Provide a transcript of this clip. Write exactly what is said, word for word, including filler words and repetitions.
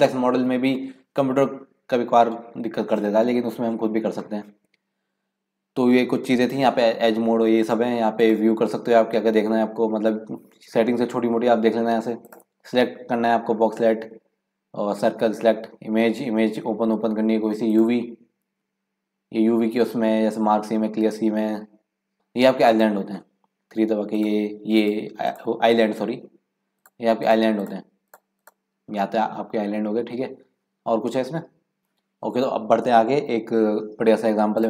Text model में भी computer कभी कभार दिक्कत कर देता है, लेकिन उसमें हम खुद भी कर सकते हैं। तो ये कुछ चीज़ें थी, यहाँ पे एज मोड ये सब है, यहाँ पे व्यू कर सकते हो आप, क्या क्या देखना है आपको, मतलब सेटिंग से छोटी मोटी आप देख लेना है। यहाँ से सिलेक्ट करना है आपको बॉक्स सेलेक्ट और circle select, image image open open करनी है कोई सी यूवी, ये यूवी की उसमें जैसे मार्क सी में, क्लियर सी में, ये आपके आइलैंड होते हैं। थ्री दबा के ये ये आइलैंड सॉरी ये आपके आइलैंड होते हैं, यहाँ पे आपके आइलैंड हो गए, ठीक है। और कुछ है इसमें? ओके, तो अब बढ़ते हैं आगे, एक बढ़िया सा एग्जाम्पल है